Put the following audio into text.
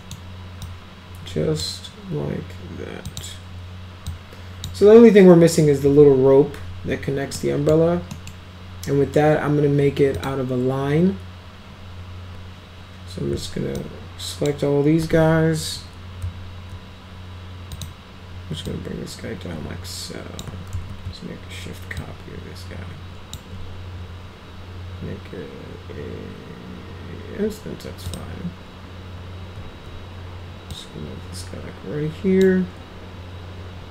Just like that. So the only thing we're missing is the little rope that connects the umbrella. And with that, I'm going to make it out of a line. So I'm just going to select all these guys. I'm just going to bring this guy down like so. Let's make a shift copy of this guy. Make it a instance, that's fine. Just going to move this guy like right here.